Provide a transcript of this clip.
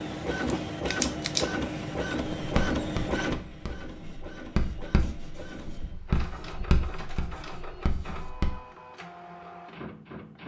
(no speech)